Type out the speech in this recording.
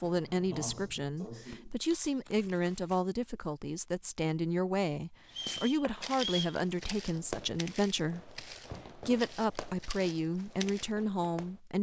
helpful than any description, but you seem ignorant of all the difficulties that stand in your way, or you would hardly have undertaken such an adventure. Give it up, I pray you, and return home, and